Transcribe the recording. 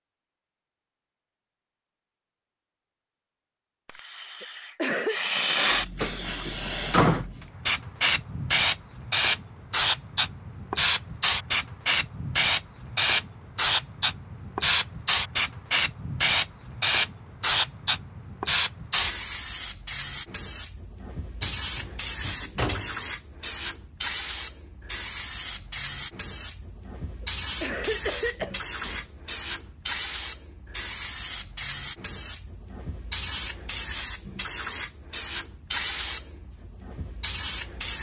(no speech)